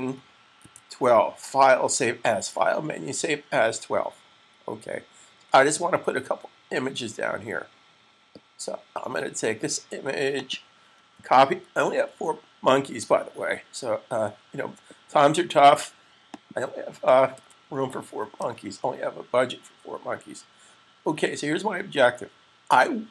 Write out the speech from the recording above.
12. File, save as. File menu, save as 12. Okay. I just want to put a couple images down here. So I'm going to take this image, copy. I only have 4 monkeys, by the way. So, you know, times are tough. I only have room for 4 monkeys. I only have a budget for 4 monkeys. Okay, so here's my objective. I